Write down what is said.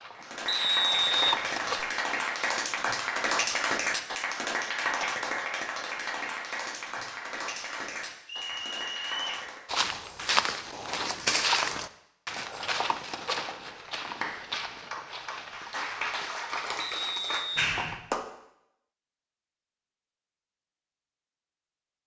(no speech)